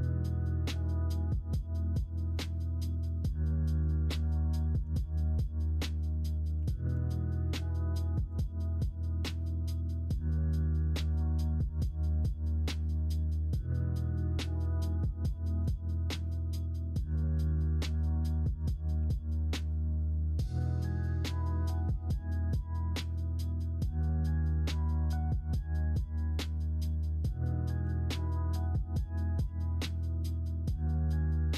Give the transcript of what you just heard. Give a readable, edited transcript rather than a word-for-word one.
(no speech)